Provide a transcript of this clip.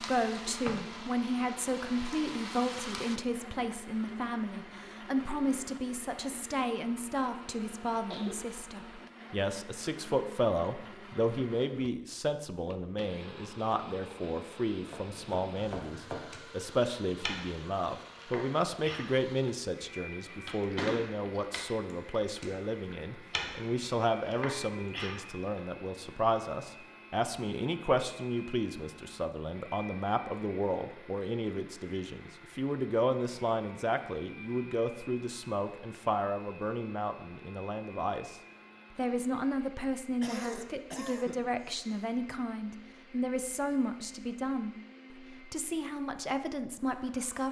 go, too, when he had so completely vaulted into his place in the family, and promised to be such a stay and staff to his father and sister. Yes, a 6-foot fellow, though he may be sensible in the main, is not therefore free from small vanities, especially if he be in love. But we must make a great many such journeys before we really know what sort of a place we are living in, and we shall have ever so many things to learn that will surprise us. Ask me any question you please, Mr. Sutherland, on the map of the world, or any of its divisions. If you were to go in this line exactly, you would go through the smoke and fire of a burning mountain in a land of ice. There is not another person in the house fit to give a direction of any kind, and there is so much to be done. To see how much evidence might be discovered